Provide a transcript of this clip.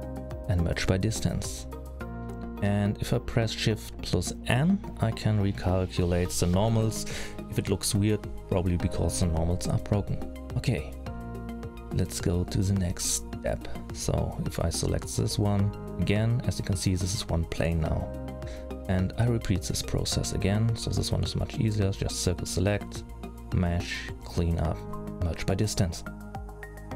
and merge by distance. And if I press Shift plus N, I can recalculate the normals. If it looks weird, probably because the normals are broken. Okay, let's go to the next step. So if I select this one again, as you can see, this is one plane now. And I repeat this process again. So this one is much easier. Just circle select, mesh, clean up, merge by distance.